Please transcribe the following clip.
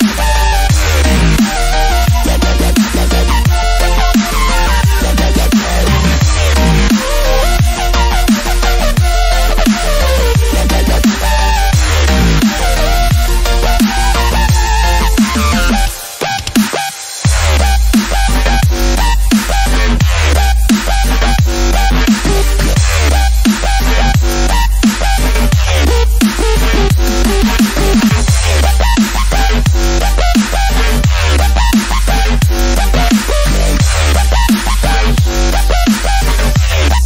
(no speech)